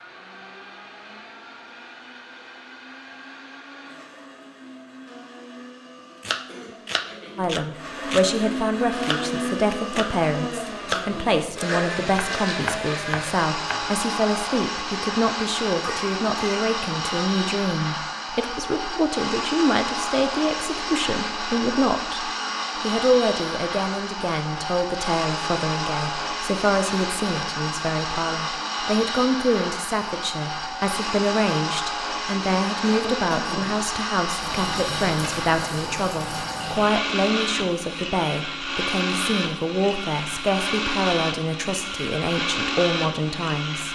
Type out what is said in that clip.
Asylum, where she had found refuge since the death of her parents, and placed in one of the best convent schools in the south. As he fell asleep, he could not be sure that he would not be awakened to a new dream. It was reported that you might have stayed the execution, and would not. He had already again and again told the tale of Fotheringay, so far as he had seen it in his very parlour. They had gone through into Staffordshire, as had been arranged, and there had moved about from house to house of Catholic friends without any trouble. Quiet, lonely shores of the bay became the scene of a warfare scarcely paralleled in atrocity in ancient or modern times.